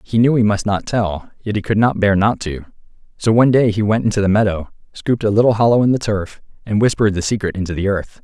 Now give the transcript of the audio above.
He knew he must not tell, yet he could not bear not to. So one day he went into the meadow, scooped a little hollow in the turf, and whispered the secret into the earth.